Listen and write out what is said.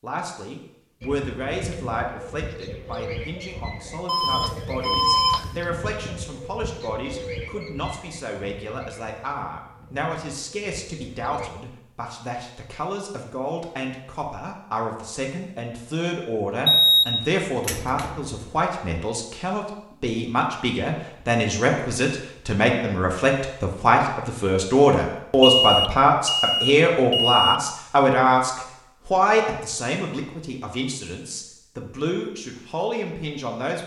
Lastly, were the rays of light reflected by impinging on solid parts of bodies, their reflections from polished bodies could not be so regular as they are. Now it is scarce to be doubted but that the colours of gold and copper are of the second and third order, and therefore the particles of white metals cannot be much bigger than is requisite to make them reflect the white of the first order, caused by the parts of air or glass. I would ask, why at the same obliquity of incidence the blue should wholly impinge on those